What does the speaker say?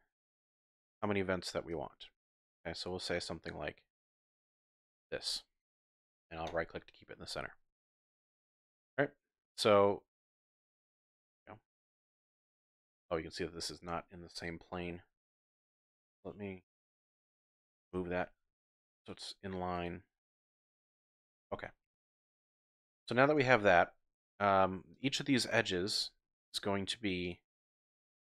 how many events that we want. Okay, so we'll say something like this, and I'll right click to keep it in the center. All right, so you can see that this is not in the same plane. Let me move that so it's in line. Okay, so now that we have that, each of these edges is going to be